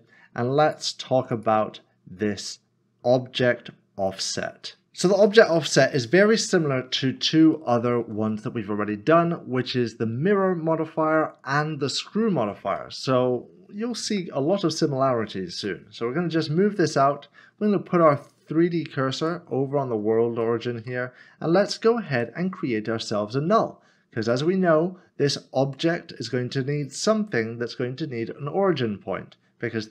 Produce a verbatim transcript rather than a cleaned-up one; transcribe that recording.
And let's talk about this object offset. So the object offset is very similar to two other ones that we've already done, which is the mirror modifier and the screw modifier. So you'll see a lot of similarities soon. So we're going to just move this out. We're going to put our three D cursor over on the world origin here, and let's go ahead and create ourselves a null. Because as we know, this object is going to need something that's going to need an origin point, because